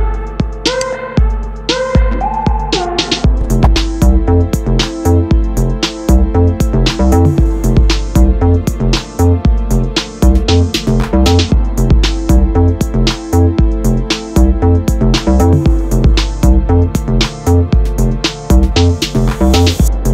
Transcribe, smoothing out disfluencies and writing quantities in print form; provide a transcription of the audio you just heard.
(no speech)